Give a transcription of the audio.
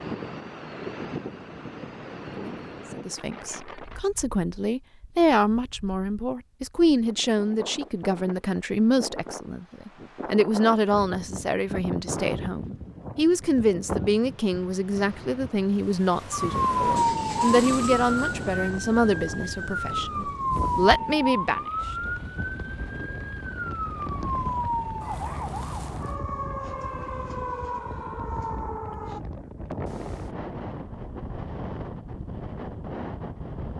said the Sphinx. Consequently, they are much more important. His queen had shown that she could govern the country most excellently, and it was not at all necessary for him to stay at home. He was convinced that being a king was exactly the thing he was not suited for, and that he would get on much better in some other business or profession. Let me be banished.